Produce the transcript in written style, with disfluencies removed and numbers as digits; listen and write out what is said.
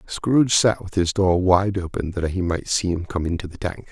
Scrooge sat with his door wide open that he might see him come into the tank.